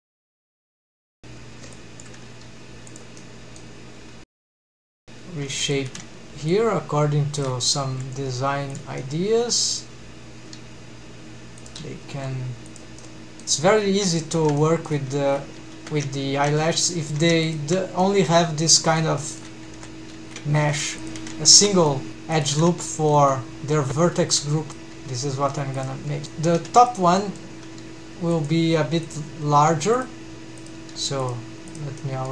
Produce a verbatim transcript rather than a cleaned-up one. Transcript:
reshape here according to some design ideas. They can. It's very easy to work with the with the eyelashes if they d only have this kind of mesh, a single edge loop for their vertex group. This is what I'm gonna make. The top one will be a bit larger, so let me